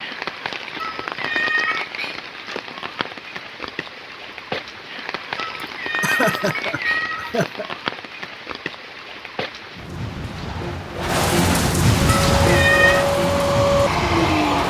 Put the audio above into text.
(no speech)